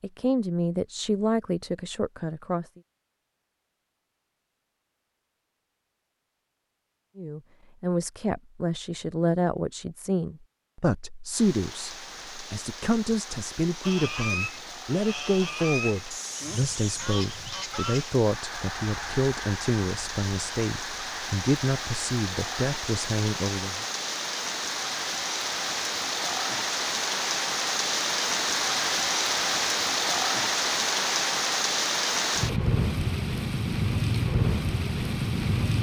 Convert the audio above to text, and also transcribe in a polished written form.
It came to me that she likely took a shortcut across the and was kept lest she should let out what she'd seen. But, suitors, as the contest has been agreed upon, let it go forward. Thus they spoke, for they thought that he had killed Antinous by mistake, and did not perceive that death was hanging over them.